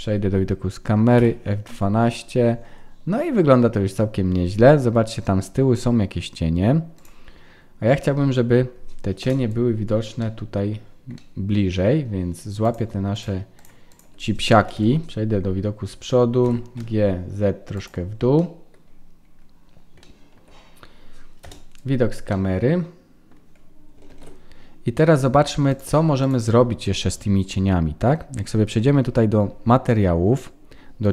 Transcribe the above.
Przejdę do widoku z kamery, F12. No i wygląda to już całkiem nieźle. Zobaczcie, tam z tyłu są jakieś cienie. A ja chciałbym, żeby te cienie były widoczne tutaj bliżej, więc złapię te nasze cipsiaki. Przejdę do widoku z przodu, G, Z troszkę w dół. Widok z kamery. I teraz zobaczmy, co możemy zrobić jeszcze z tymi cieniami, tak? Jak sobie przejdziemy tutaj do materiałów,